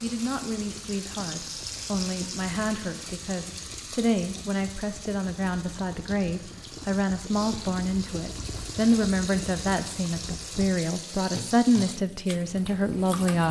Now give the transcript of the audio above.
You did not really squeeze hard, only my hand hurt because today, when I pressed it on the ground beside the grave, I ran a small thorn into it. Then the remembrance of that scene at the burial brought a sudden mist of tears into her lovely eyes.